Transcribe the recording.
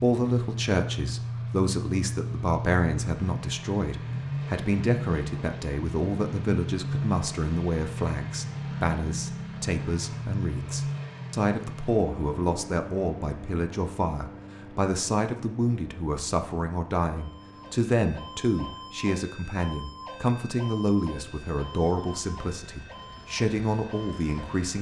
All the little churches, those at least that the barbarians had not destroyed, had been decorated that day with all that the villagers could muster in the way of flags, banners, tapers, and wreaths. By the side of the poor who have lost their all by pillage or fire, by the side of the wounded who are suffering or dying, to them, too, she is a companion, comforting the lowliest with her adorable simplicity, shedding on all the increasing